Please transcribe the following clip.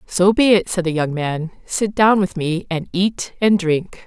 "So be it," said the young man. "Sit down with me and eat and drink."